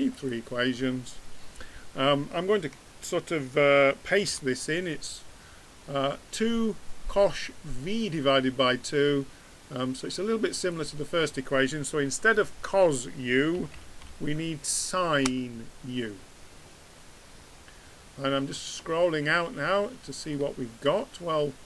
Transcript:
keep three equations. I'm going to sort of paste this in. It's 2 cosh v divided by 2, so it's a little bit similar to the first equation. So instead of cos u, we need sine u. And I'm just scrolling out now to see what we've got. Well,